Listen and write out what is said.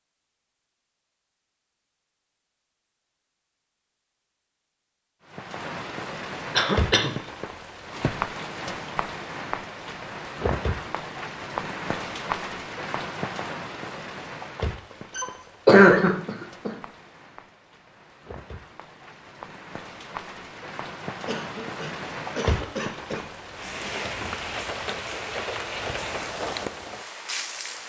(no speech)